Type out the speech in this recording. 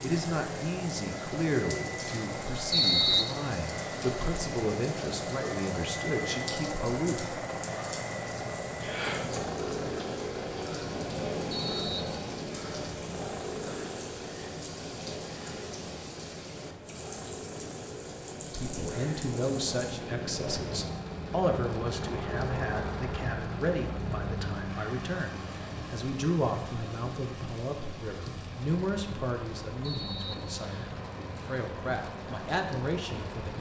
It is not easy clearly to perceive why the principle of interest, rightly understood, should keep aloof. People into no such excesses. Oliver was to have had the cabin ready by the time I returned. As we drew off from the mouth of the Puyallup River, numerous parties of Indians were in sight of the frail craft. My admiration for the